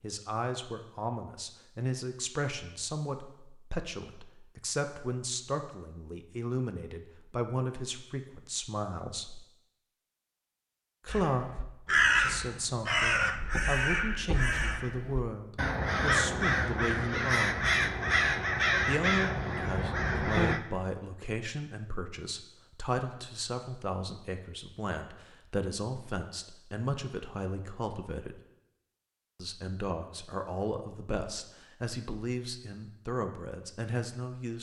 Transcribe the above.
His eyes were ominous, and his expression somewhat petulant, except when startlingly illuminated by one of his frequent smiles. "Clark," she said softly, "I wouldn't change you for the world. You're sweet the way you are." The owner has by location and purchase title to several thousand acres of land that is all fenced and much of it highly cultivated. And dogs are all of the best, as he believes in thoroughbreds and has no use